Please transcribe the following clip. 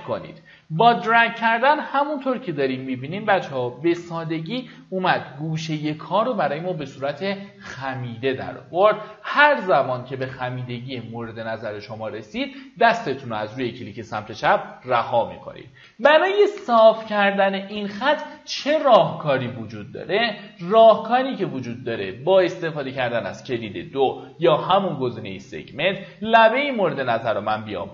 کنید. با درگ کردن همونطور که داریم میبینیم بچه‌ها به سادگی اومد گوشه یک کار رو برای ما به صورت خمیده در آورد. هر زمان که به خمیدگی مورد نظر شما رسید دستتون رو از روی کلیک سمت چپ رها میکنید. برای صاف کردن این خط چه راهکاری وجود داره؟ راهکاری که وجود داره با استفاده کردن از کلید 2 یا همون گزینه سگمنت لبه مورد نظر رو من بیام